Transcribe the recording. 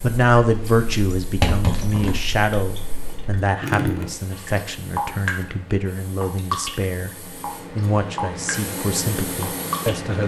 But now that virtue has become to me a shadow, and that happiness and affection are turned into bitter and loathing despair, in what should I seek for sympathy?